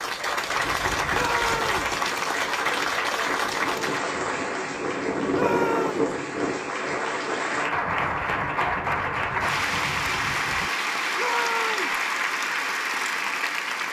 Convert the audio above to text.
(no speech)